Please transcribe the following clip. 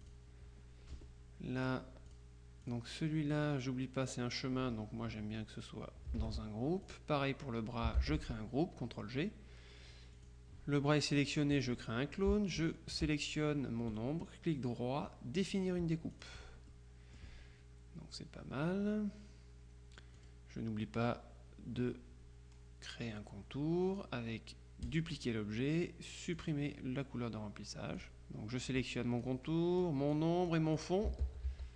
Là, donc celui-là, j'oublie pas, c'est un chemin, donc moi j'aime bien que ce soit dans un groupe. Pareil pour le bras, je crée un groupe, CTRL-G. Le bras est sélectionné, je crée un clone, je sélectionne mon ombre, clic droit, définir une découpe. Donc c'est pas mal. Je n'oublie pas de créer un contour avec dupliquer l'objet, supprimer la couleur de remplissage. Donc je sélectionne mon contour, mon ombre et mon fond.